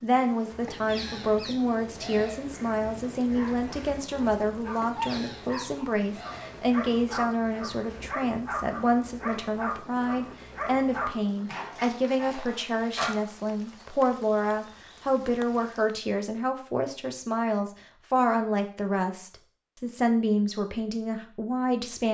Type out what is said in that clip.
Then was the time for broken words, tears, and smiles, as Amy leant against her mother, who locked her in a close embrace, and gazed on her in a sort of trance, at once of maternal pride and of pain, at giving up her cherished nestling. Poor Laura! How bitter were her tears, and how forced her smiles, far unlike the rest. The sunbeams were painting a wide span